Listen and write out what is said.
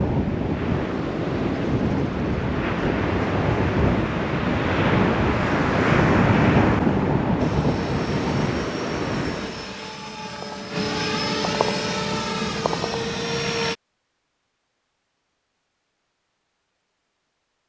(no speech)